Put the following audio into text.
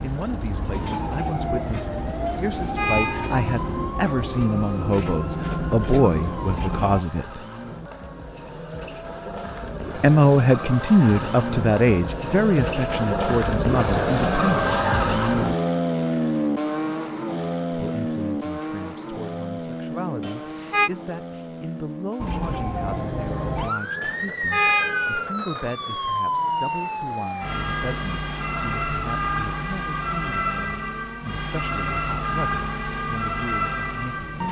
In one of these places I once witnessed the fiercest fight I had ever seen among hobos. A boy was the cause of it. M.O. had continued, up to that age, very affectionate toward his mother and dependent on her. The influence on tramps toward homosexuality is that in the low lodging houses they are obliged to frequent, a single bed is perhaps double to one with a bedmate whom perhaps they have never seen before, and especially in hot weather, when the room is naked.